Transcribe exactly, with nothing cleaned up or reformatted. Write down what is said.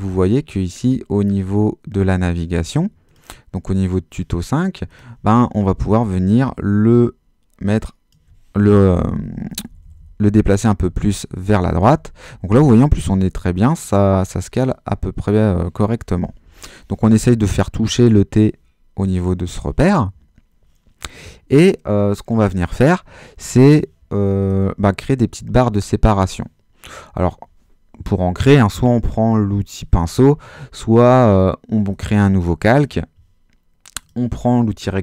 vous voyez qu'ici, au niveau de la navigation, donc au niveau de tuto cinq, ben, on va pouvoir venir le mettre, le, euh, le déplacer un peu plus vers la droite. Donc là, vous voyez, en plus, on est très bien, ça, ça se cale à peu près euh, correctement. Donc on essaye de faire toucher le T au niveau de ce repère. Et euh, ce qu'on va venir faire, c'est euh, bah, créer des petites barres de séparation. Alors, pour en créer, hein, soit on prend l'outil pinceau, soit euh, on crée un nouveau calque. On prend l'outil